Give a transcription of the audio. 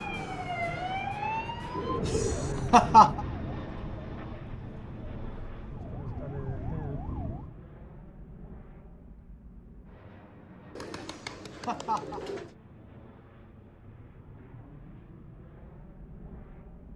(no speech)